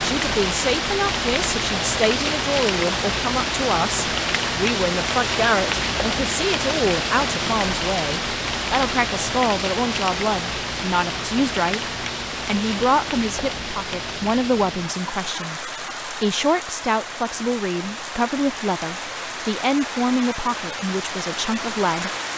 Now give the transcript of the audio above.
She'd have been safe enough, miss, if she'd stayed in the drawing room or come up to us. We were in the front garret and could see it all out of harm's way. That'll crack a skull, but it won't draw blood. Not if it's used right. And he brought from his hip pocket one of the weapons in question. A short, stout, flexible reed covered with leather, the end forming a pocket in which was a chunk of lead.